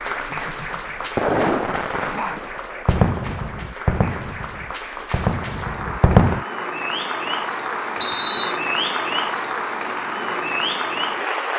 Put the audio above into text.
(no speech)